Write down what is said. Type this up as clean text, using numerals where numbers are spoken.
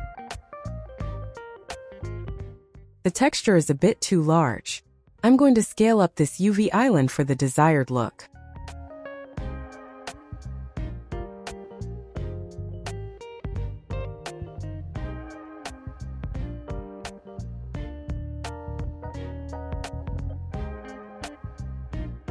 The texture is a bit too large. I'm going to scale up this UV island for the desired look.